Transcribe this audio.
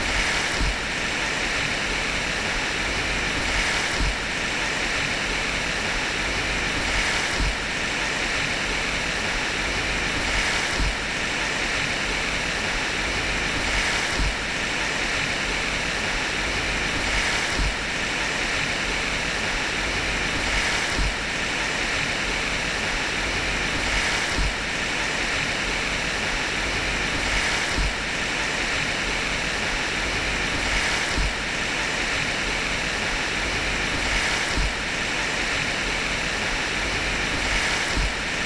(no speech)